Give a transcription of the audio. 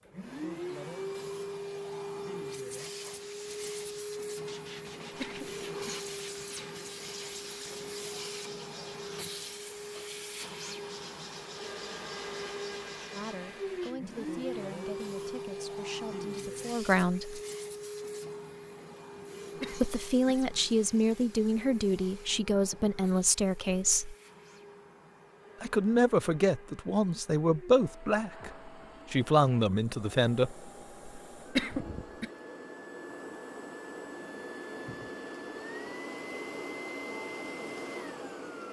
Going to the theater and getting the tickets were shoved into the foreground. With the feeling that she is merely doing her duty, she goes up an endless staircase. I could never forget that once they were both black. She flung them into the fender.